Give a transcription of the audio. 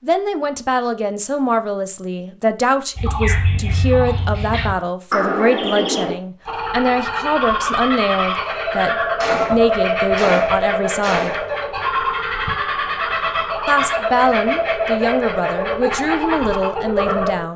Then they went to battle again so marvelously that doubt it was to hear of that battle for the great bloodshedding, and their hauberks unnailed, that naked they were on every side. Fast Balan, the younger brother, withdrew him a little and laid him down.